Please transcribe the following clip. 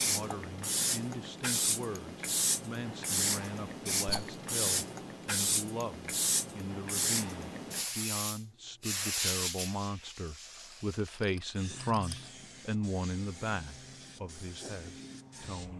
Muttering indistinct words, Manson ran up the last hill and below, in the ravine, beyond, stood the terrible monster, with a face in front and one in the back of his head. Tone